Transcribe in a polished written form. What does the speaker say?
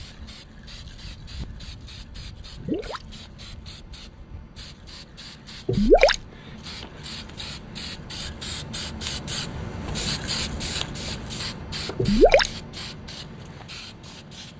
(no speech)